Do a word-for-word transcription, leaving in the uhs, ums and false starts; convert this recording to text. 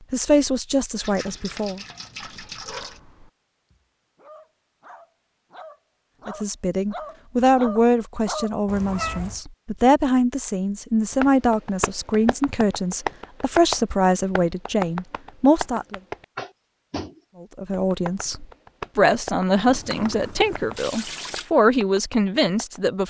His face was just as white as before. At his bidding, without a word of question or remonstrance. But there behind the scenes, in the semi-darkness of screens and curtains, a fresh surprise awaited Jane, more startling of her audience. Breast on the hustings at Tinkerville, for he was convinced that before